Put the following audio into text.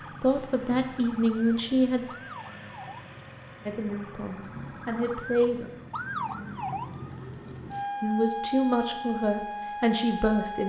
thought of that evening when she had at the mill pond and had played. It was too much for her, and she burst into